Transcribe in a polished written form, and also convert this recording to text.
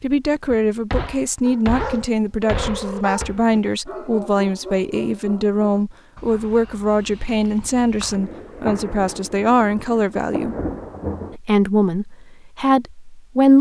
To be decorative, a bookcase need not contain the productions of the master binders, old volumes by Yves and de Rome, or the work of Roger Payne and Sanderson, unsurpassed as they are in color value. And woman had, when